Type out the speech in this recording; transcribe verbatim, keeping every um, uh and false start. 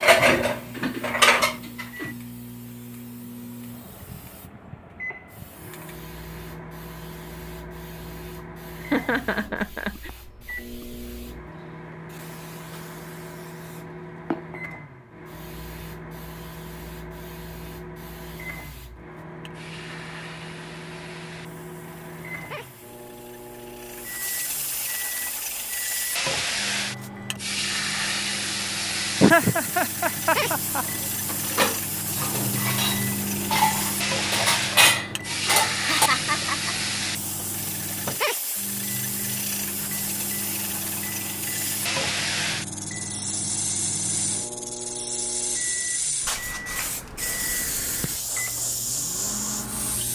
(no speech)